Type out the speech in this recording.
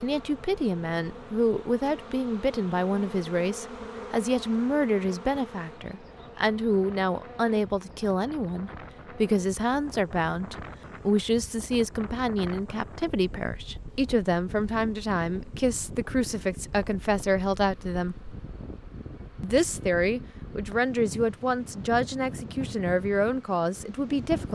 and yet you pity a man who, without being bitten by one of his race, has yet murdered his benefactor, and who, now unable to kill anyone, because his hands are bound, wishes to see his companion in captivity perish. Each of them, from time to time, kissed the crucifix a confessor held out to them. This theory, which renders you at once judge and executioner of your own cause, it would be difficult